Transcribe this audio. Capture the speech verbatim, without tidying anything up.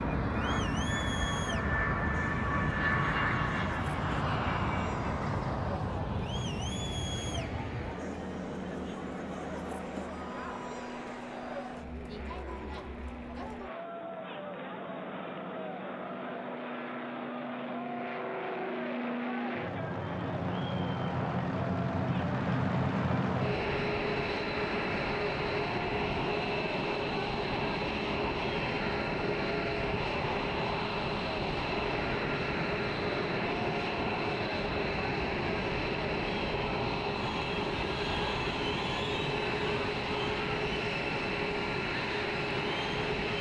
(no speech)